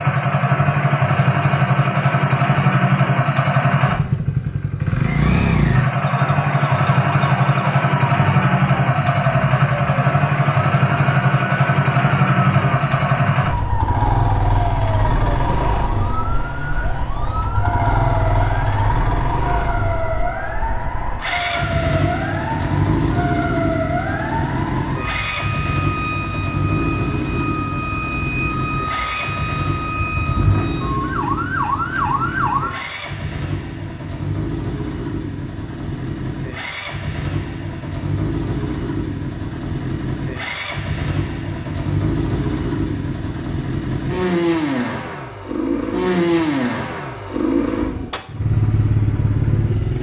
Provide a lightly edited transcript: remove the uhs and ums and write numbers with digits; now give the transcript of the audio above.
(no speech)